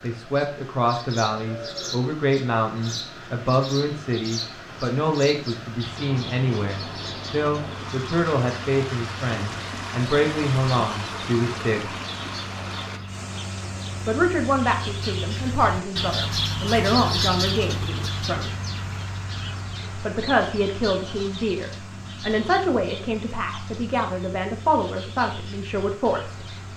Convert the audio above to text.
They swept across the valleys, over great mountains, above ruined cities, but no lake was to be seen anywhere. Still, the turtle had faith in his friend, and bravely hung on to his stick. But Richard won back his kingdom and pardoned his brother, and later on John regained his throne. But because he had killed the king's deer, and in such a way it came to pass that he gathered a band of followers about him in Sherwood Forest,